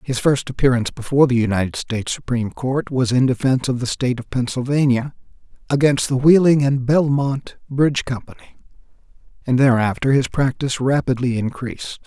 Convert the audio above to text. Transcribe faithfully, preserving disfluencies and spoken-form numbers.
His first appearance before the United States Supreme Court was in defense of the state of Pennsylvania against the Wheeling and Belmont Bridge Company, and thereafter his practice rapidly increased.